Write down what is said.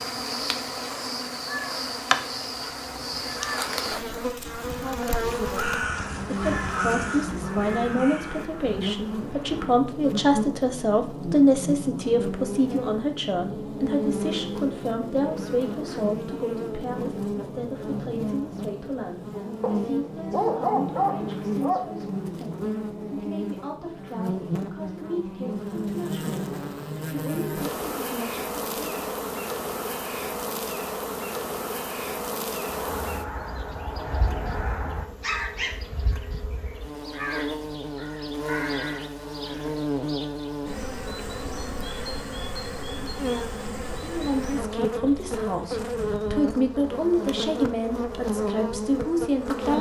This wine a moment's perturbation, but she promptly adjusted herself to the necessity of proceeding on her journey, and her decision confirmed Darrow's vague resolve to go to Paris instead of retracing his way to London. He made me out of class because the meat came from too much food. From this house to admit not only the shaggy man, but describes the woozy and the